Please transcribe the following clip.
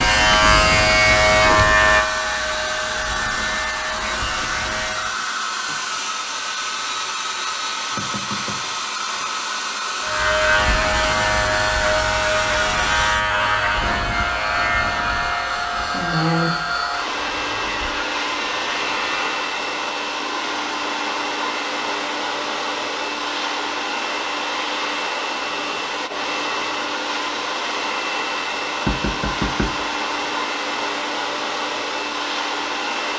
(no speech)